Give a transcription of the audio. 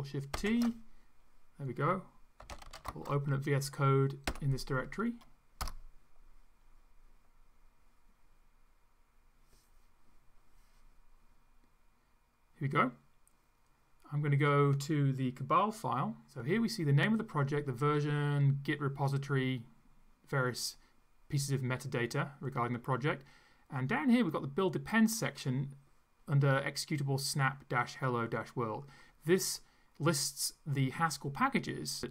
Shift T. There we go. We'll open up VS Code in this directory. Here we go. I'm going to go to the Cabal file. So here we see the name of the project, the version, Git repository, various pieces of metadata regarding the project. And down here we've got the build depends section under executable snap-hello-world. This lists the Haskell packages